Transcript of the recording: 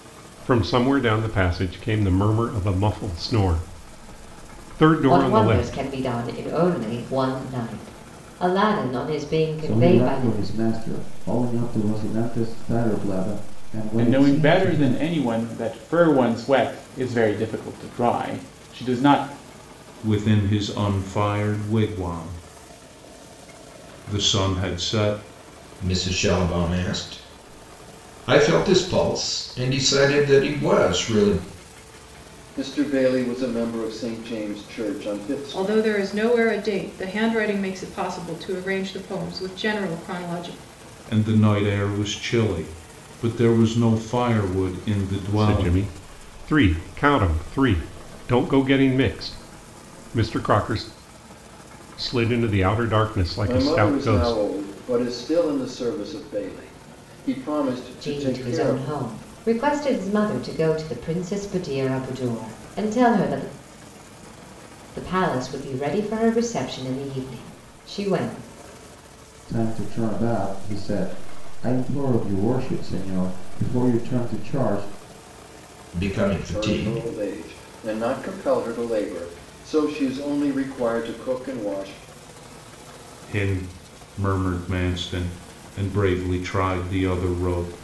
From somewhere down the passage came the murmur of a muffled snore. Third door on the left. What wonders can be done in only one night. Aladdin, on his being conveyed by his master, following up to Rocinante's bladder, and knowing better than anyone that fur once wet is very difficult to dry, she does not. Within his unfired wigwam. The sun had set. Mrs. Schalbaum asked. I felt his pulse and decided that he was really. Mr. Bailey was a member of St. James Church on 5th Street. Although there is nowhere a date, the handwriting makes it possible to arrange the poems with general chronology. And the night air was chilly, but there was no firewood in the dwelling. Said Jimmy. 3. Count 'em. 3. Don't go getting mixed. Mr. Crocker slid into the outer darkness like a stout ghost. My mother is now old, but is still in the service of Bailey. He promised to take to his own home, requested his mother to go to the Princess Buddir al-Buddoor and tell her that the palace would be ready for her reception in the evening. She went. Time to turn about, he said. I implore of your worship, senor, before you turn to charge. Becoming fatigued. Old age, and not compel her to labor, so she is only required to cook and wash. Him, murmured Manston, and bravely tried the other rope.